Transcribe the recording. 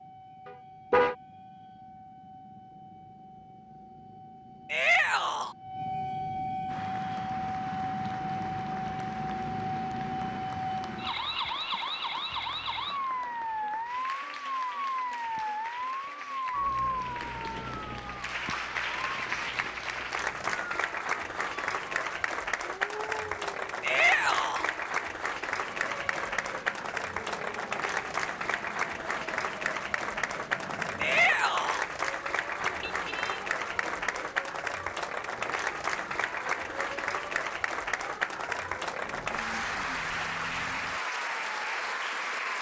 (no speech)